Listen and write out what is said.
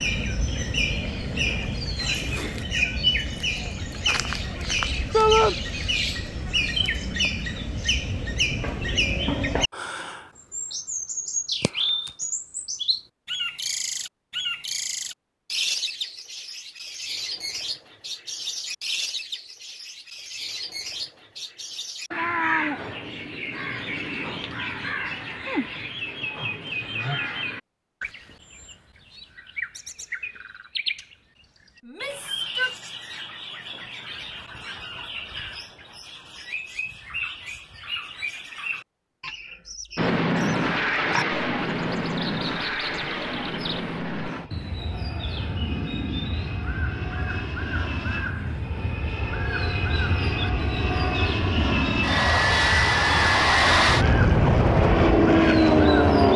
(no speech)